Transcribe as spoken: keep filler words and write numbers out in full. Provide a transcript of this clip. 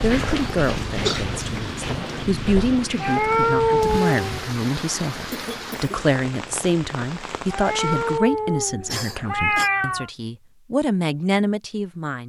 Very pretty girl, begged Mister Weasley, whose beauty Mister Booth could not help admiring the moment he saw her, declaring at the same time he thought she had great innocence in her countenance. Answered he, "What a magnanimity of mind!